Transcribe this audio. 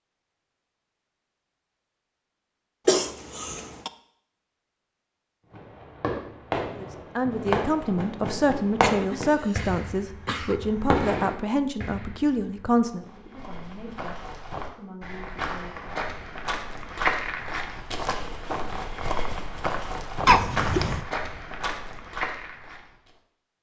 and with the accompaniment of certain material circumstances which in popular apprehension are peculiarly consonant with nature among these